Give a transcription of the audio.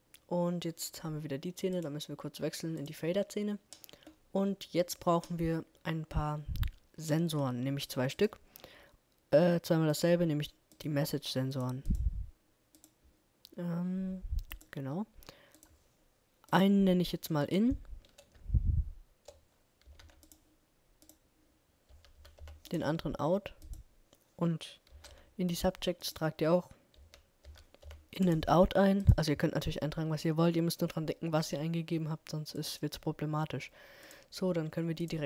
Und jetzt haben wir wieder die Zähne, da müssen wir kurz wechseln in die Fader-Zähne. Und jetzt brauchen wir ein paar Sensoren, nämlich 2 Stück. Zweimal dasselbe, nämlich die Message-Sensoren. Genau. Einen nenne ich jetzt mal In. Den anderen Out. Und in die Subjects tragt ihr auch In und Out ein. Also ihr könnt natürlich eintragen, was ihr wollt. Ihr müsst nur dran denken, was ihr eingegeben habt, sonst wird es problematisch. So, dann können wir die direkt